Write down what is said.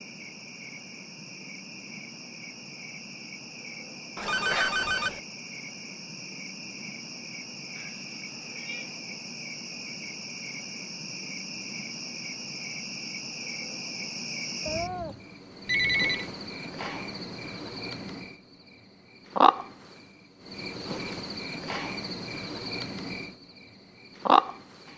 (no speech)